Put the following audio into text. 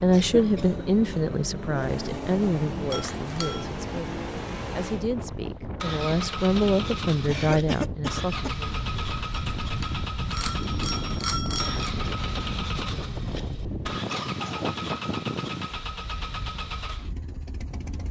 and I should have been infinitely surprised if any other voice than his had spoken. As he did speak, the last grumble of the thunder died out in a supplicant